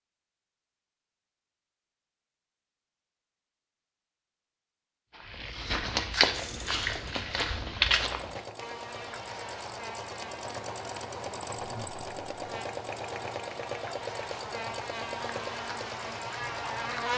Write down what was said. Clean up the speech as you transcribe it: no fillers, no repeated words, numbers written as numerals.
(no speech)